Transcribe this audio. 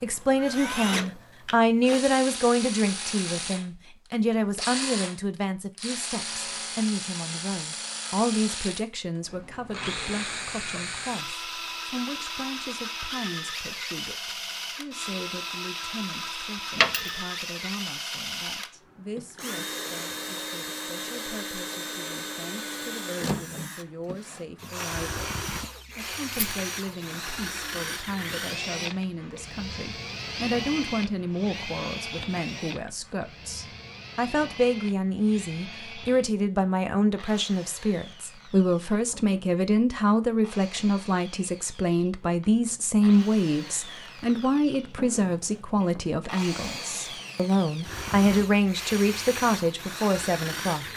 Explain it who can. I knew that I was going to drink tea with him, and yet I was unwilling to advance a few steps and meet him on the road. All these projections were covered with black cotton cloth, from which branches of pines protruded. You say that the lieutenant threatened to target Adamas on that. This was for the special purpose of giving thanks to the Virgin for your safe arrival. I contemplate living in peace for the time that I shall remain in this country, and I don't want any more quarrels with men who wear skirts. I felt vaguely uneasy, irritated by my own depression of spirits. We will first make evident how the reflection of light is explained by these same waves, and why it preserves equality of angles. Alone, I had arranged to reach the cottage before 7 o'clock.